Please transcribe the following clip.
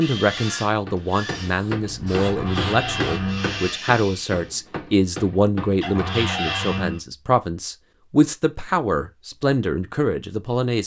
to reconcile the want of manliness, moral and intellectual, which Hadot asserts is the one great limitation of Chopin's province, with the power, splendor and courage of the Polonaise.